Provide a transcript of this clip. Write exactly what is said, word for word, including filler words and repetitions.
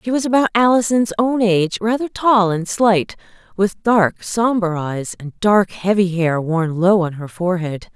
He was about Allison's own age, rather tall and slight, with dark, somber eyes and dark, heavy hair worn low on her forehead.